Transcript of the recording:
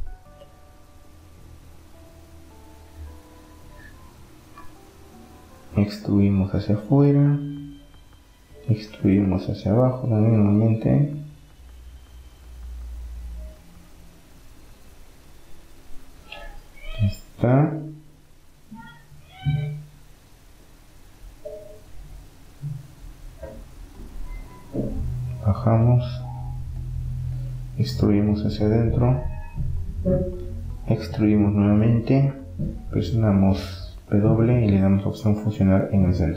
Extruimos hacia afuera, extruimos hacia abajo también nuevamente. Está. Bajamos, extruimos hacia adentro, extruimos nuevamente, presionamos W y le damos la opción funcionar en el centro.